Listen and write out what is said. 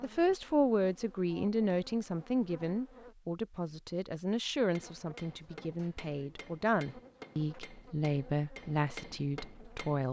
The first 4 words agree in denoting something given or deposited as an assurance of something to be given, paid, or done. League, labor, lassitude, toil.